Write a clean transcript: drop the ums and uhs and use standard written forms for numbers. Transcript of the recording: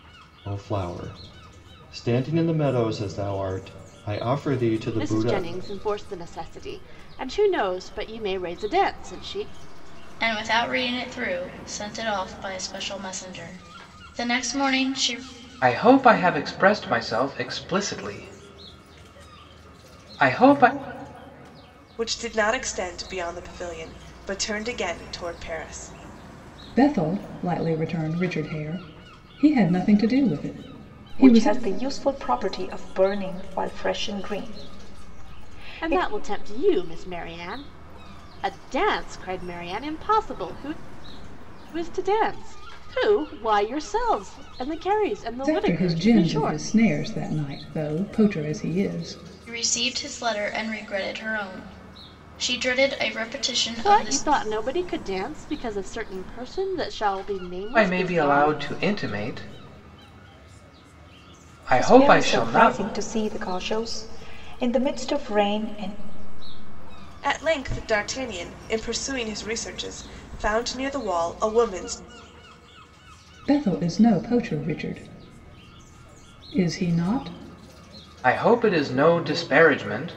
O flower, standing in the meadows as thou art, I offer thee to the Buddha. Mrs. Jennings enforced the necessity, and who knows but you may raise a debt, said she. And without reading it through, sent it off by a special messenger. The next morning she... I hope I have expressed myself explicitly. Which did not extend beyond the pavilion, but turned again toward Paris. Bethel, lightly returned Richard Hare. He had nothing to do with it. Which has the useful property of burning while fresh and green. And that will tempt you, Miss Marianne. A dance, cried Marianne. Impossible. Who is to dance? Who? Why, yourselves, and the Careys, and the Whitakers. After his gins and his snares that night, though, poacher as he is. She received his letter and regretted her own. She dreaded a repetition of this. You thought nobody could dance because a certain person that shall be nameless? I may be allowed to intimate. I hope I shall not. Surprising to see the car shows in the midst of rain and... At length D'Artagnan, in pursuing his researches, found near the wall a woman's... Bethel is no poacher, Richard. Is he not? I hope it is no disparagement.